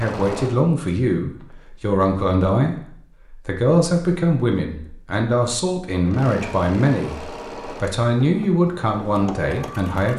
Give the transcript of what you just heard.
have waited long for you, your uncle and I. The girls have become women and are sought in marriage by many, but I knew you would come one day, and I have